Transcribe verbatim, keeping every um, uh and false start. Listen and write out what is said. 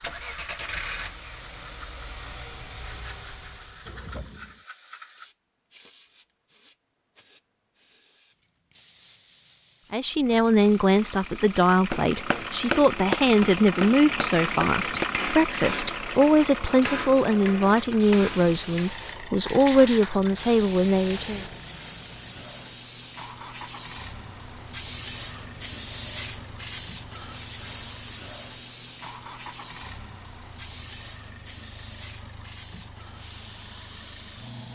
As she now and then glanced up at the dial plate, she thought the hands had never moved so fast. Breakfast, always a plentiful and inviting meal at Roselands, was already upon the table when they returned.